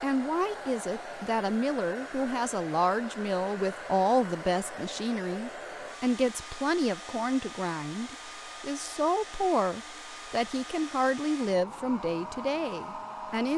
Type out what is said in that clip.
And why is it that a miller who has a large mill with all the best machinery and gets plenty of corn to grind is so poor that he can hardly live from day to day? And